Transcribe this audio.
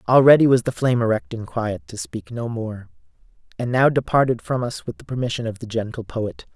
Already was the flame erect and quiet to speak no more, and now departed from us with the permission of the gentle poet,